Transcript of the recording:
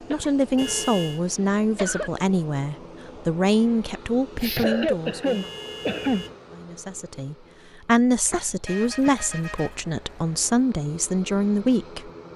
Not a living soul was now visible anywhere. The rain kept all people indoors by necessity, and necessity was less importunate on Sundays than during the week.